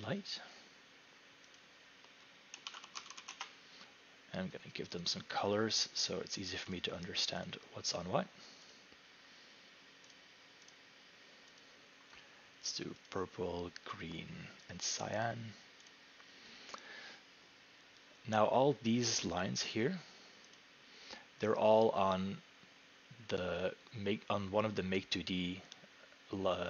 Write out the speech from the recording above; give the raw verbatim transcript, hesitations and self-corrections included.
light. I'm going to give them some colors so it's easy for me to understand what's on what. Let's do purple, green, and cyan. Now all these lines here, they're all on the make on one of the Make two D